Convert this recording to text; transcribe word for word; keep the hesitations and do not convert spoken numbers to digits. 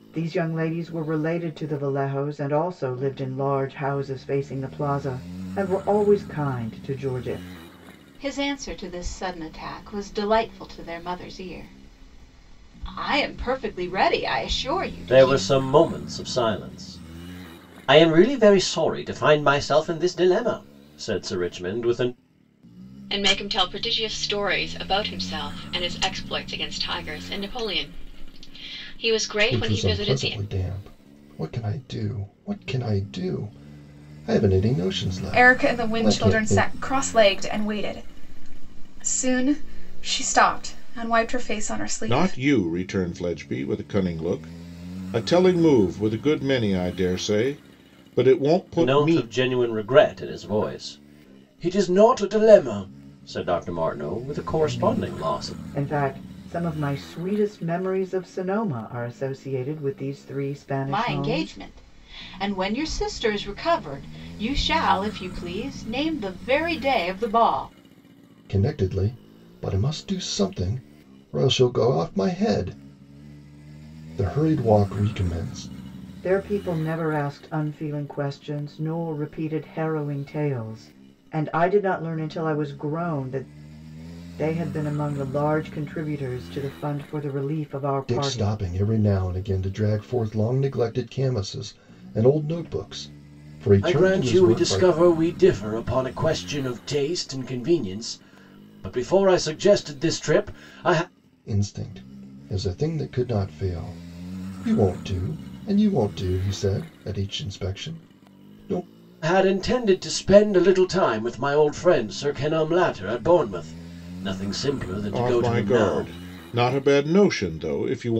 These young ladies were related to the Vallejos and also lived in large houses facing the plaza, and were always kind to Georgia. His answer to this sudden attack was delightful to their mother's ear. "I am perfectly ready, I assure you." There were some moments of silence. "I am really very sorry to find myself in this dilemma," said Sir Richmond with an... "And make him tell prodigious stories about himself and his exploits against tigers and Napoleon. He was great when he visited the... damp. What can I do? What can I do? I haven't any notions left." Erica and the Wind Children sat cross-legged and waited. Soon she stopped and wiped her face on her sleeve. "Not you," returned Fledgeby with a cunning look. "A telling move with a good many, I dare say, but it won't put me..." A note of genuine regret in his voice. "It is not a dilemma," said Doctor Martineau with a corresponding loss. "In fact, some of my sweetest memories of Sonoma are associated with these three Spanish My homes. engagement. And when your sister is recovered, you shall, if you please, name the very day of the ball." "Connectedly, but I must do something, or else she'll go off my head." The hurried walk recommenced. Their people never asked unfeeling questions, nor repeated harrowing tales, and I did not learn until I was grown that they had been among the large contributors to the fund for the relief of our Dick party. Stopping every now and again to drag forth long-neglected canvases and old notebooks. For he I grant you we discover by... we differ upon a question of taste and convenience, but before I suggested this trip, I ha... Instinct is a thing that could not fail. "You won't do, and you won't do," he said at each inspection. "No." "Had intended to spend a little time with my old friend Sir Kenelm Latter at Bournemouth. Nothing simpler than to Off go to him guard. now." "Not a bad notion, though, if you